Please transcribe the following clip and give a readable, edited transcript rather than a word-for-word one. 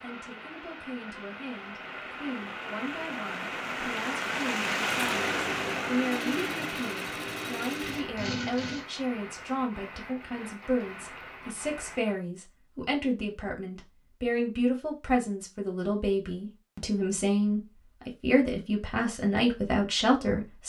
and taking the bouquet into her hand, Queen, one by one, pronounced Queen of the silence. The mare immediately appeared, flying through the air in elegant chariots drawn by different kinds of birds, the 6 fairies, who entered the apartment, bearing beautiful presents for the little baby, to him saying, "I fear that if you pass a night without shelter,